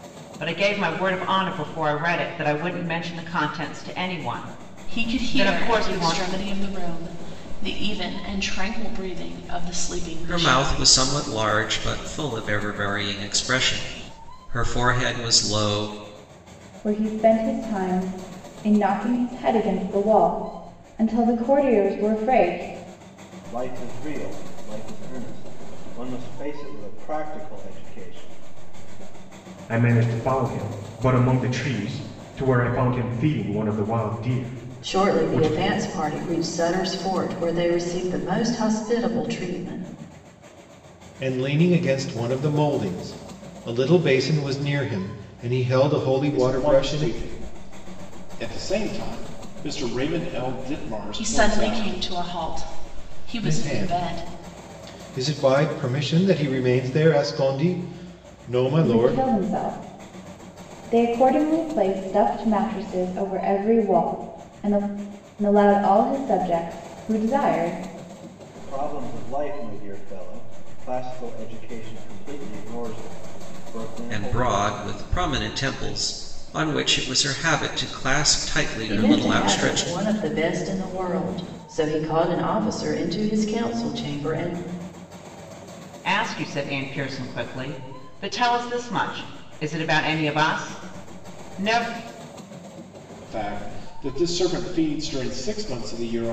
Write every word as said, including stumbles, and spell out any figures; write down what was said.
But I gave my word of honor before I read it that I wouldn't mention the contents to anyone. He could hear then of course at the extremity of the room the even and tranquil breathing of the sleeping Her bishop. Mouth was somewhat large, but full of ever-varying expression. Her forehead was low, where he spent his time in knocking his head against the wall, until the courtiers were afraid. Life is real, life is earnest. One must face it with a practical education. I managed to follow him, but among the trees, to where I found him feeding one of the wild deer. Shortly, the advance party reached Sutter's Fort, where they received the most hospitable treatment. And leaning against one of the moldings, a little basin was near him, and he held a holy water brush in it. At the same time, Mister Raymond L. Ditmars He suddenly came to a halt. He was in bed. Is it by permission that he remains there? asked Gondy. No, my lord. He killed himself. They accordingly placed stuffed mattresses over every wall, and allowed all his subjects, who desired, the problems of life, my dear fellow, classical education completely ignores it. And broad, with prominent temples, on which it was her habit to clasp tightly her little outstretched hand. One of the best in the world, so he called an officer into his council chamber and... Ask you, said Anne Pearson quickly, but tell us this much. Is it about any of us? Never. The fact that this serpent feeds during six months of the year